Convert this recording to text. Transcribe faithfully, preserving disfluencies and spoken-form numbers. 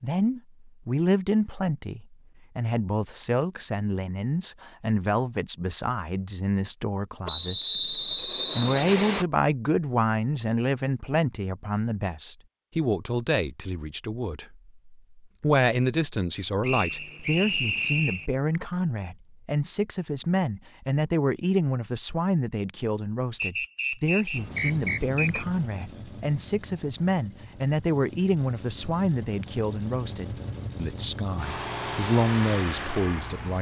Then we lived in plenty, and had both silks and linens and velvets besides in the store closets, and were able to buy good wines and live in plenty upon the best. He walked all day till he reached a wood, where in the distance he saw a light. There he had seen the Baron Conrad and six of his men, and that they were eating one of the swine that they had killed and roasted. There he had seen the Baron Conrad and six of his men, and that they were eating one of the swine that they had killed and roasted. Lit sky, his long nose poised at right